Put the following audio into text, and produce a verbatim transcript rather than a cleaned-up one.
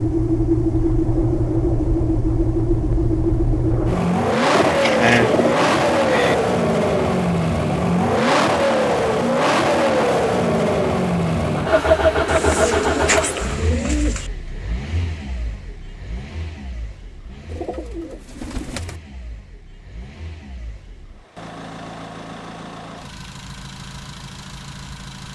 (no speech)